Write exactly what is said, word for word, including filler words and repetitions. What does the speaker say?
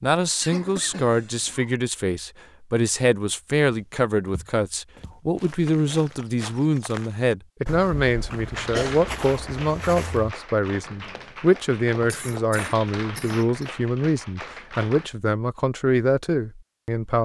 Not a single scar disfigured his face, but his head was fairly covered with cuts. What would be the result of these wounds on the head? It now remains for me to show what course is marked out for us by reason, which of the emotions are in harmony with the rules of human reason, and which of them are contrary thereto. In power